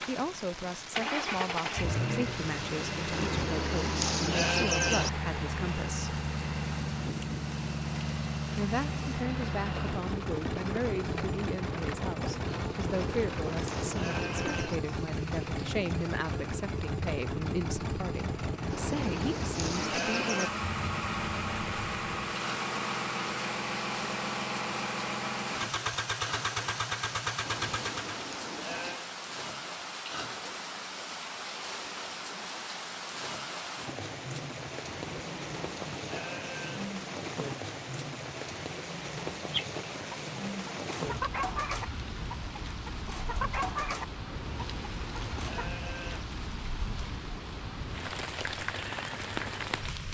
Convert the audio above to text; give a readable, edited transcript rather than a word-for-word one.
He also thrust several small boxes of safety matches into each of their coats to make sure Gluck had his compass. With that he turned his back upon the group and hurried to re enter his house, as though fearful lest some of the spectators might endeavor to shame him out of accepting pay from an innocent party. "Say, he seems to be in a